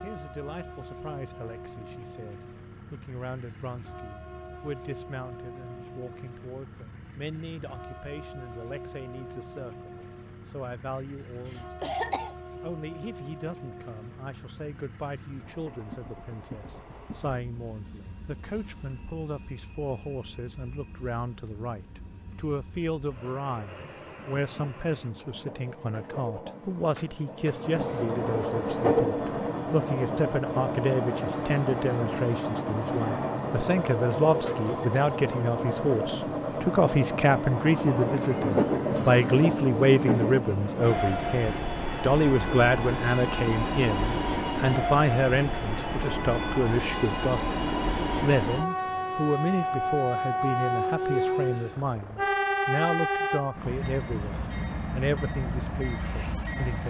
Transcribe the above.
"Here's a delightful surprise, Alexei," she said, looking around at Vronsky, who had dismounted and was walking towards them. "Men need occupation and Alexei needs a circle, so I value all these people. Only if he doesn't come, I shall say goodbye to you children," said the princess, sighing mournfully. The coachman pulled up his 4 horses and looked round to the right, to a field of rye, where some peasants were sitting on a cart. "Who was it he kissed yesterday, Lidoslip?" he thought, looking at Stepan Arkadyevich's tender demonstrations to his wife. Vasenka Veslovsky, without getting off his horse, took off his cap and greeted the visitor by gleefully waving the ribbons over his head. Dolly was glad when Anna came in, and by her entrance put a stop to Anushka's gossip. Levin, who a minute before had been in the happiest frame of mind, now looked darkly at everyone, and everything displeased her, finding her